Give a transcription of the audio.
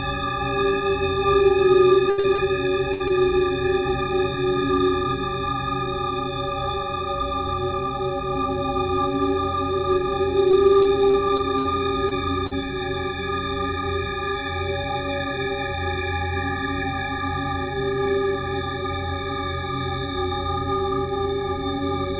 (no speech)